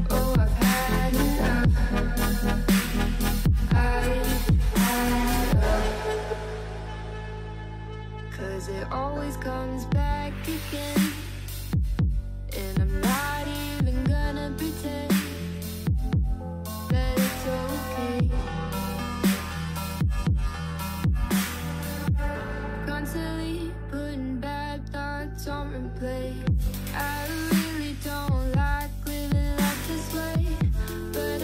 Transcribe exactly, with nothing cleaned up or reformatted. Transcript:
(no speech)